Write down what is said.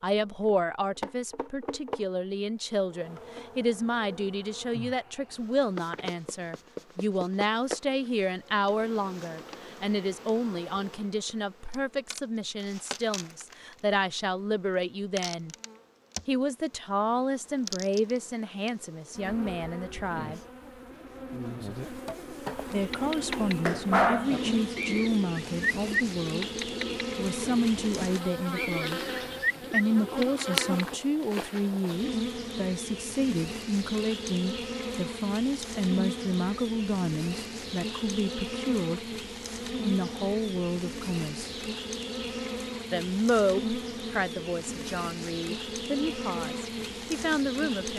I abhor artifice, particularly in children. It is my duty to show you that tricks will not answer. You will now stay here an hour longer, and it is only on condition of perfect submission and stillness that I shall liberate you then." He was the tallest and bravest and handsomest young man in the tribe. Their correspondents from every chief jewel market of the world were summoned to aid their enterprise, and in the course of some 2 or 3 years they succeeded in collecting the finest and most remarkable diamonds that could be procured in the whole world of commerce. "The Mo!" cried the voice of John Reed. Then he paused. He found the room apparently